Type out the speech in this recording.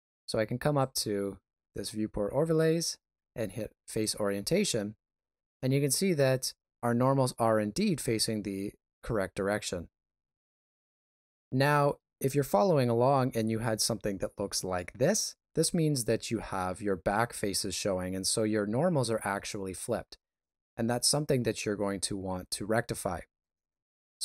So I can come up to this viewport overlays and hit face orientation, and you can see that our normals are indeed facing the correct direction. Now, if you're following along and you had something that looks like this means that you have your back faces showing, and so your normals are actually flipped. And that's something that you're going to want to rectify.